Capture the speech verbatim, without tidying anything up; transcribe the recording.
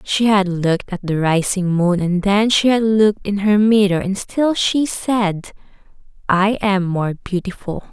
She had looked at the rising moon, and then she had looked in her mirror, and still she said, "I am more beautiful."